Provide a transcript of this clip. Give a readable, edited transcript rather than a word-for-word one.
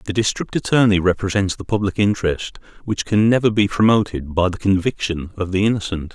The district attorney represents the public interest, which can never be promoted by the conviction of the innocent.